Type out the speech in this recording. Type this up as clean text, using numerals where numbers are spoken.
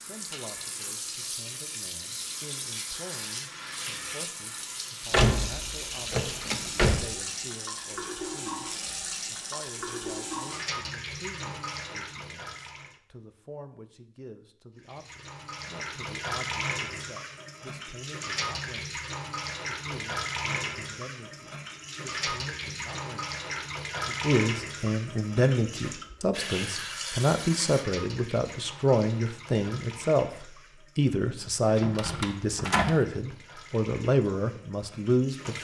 Some philosophers pretend that man, in employing his forces upon the natural objects they in feel or perceive, acquires the right only to conclusion to the form which he gives to the object, not to the object itself. This payment is not rent. It is an indemnity. Substance cannot be separated without destroying the thing itself. Either society must be disinherited, or the laborer must lose the